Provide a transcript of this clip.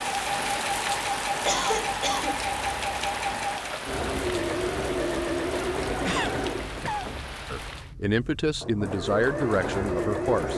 An impetus in the desired direction of her course.